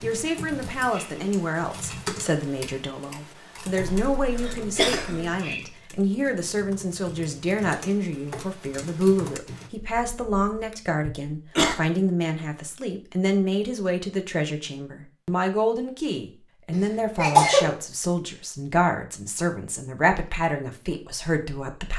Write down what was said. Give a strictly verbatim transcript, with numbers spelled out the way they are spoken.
"You're safer in the palace than anywhere else," said the major domo. "There's no way you can escape from the island, and here the servants and soldiers dare not injure you for fear of the Boolooroo." He passed the long-necked guard again, finding the man half asleep, and then made his way to the treasure chamber. "My golden key!" And then there followed shouts of soldiers and guards and servants, and the rapid pattering of feet was heard throughout the palace.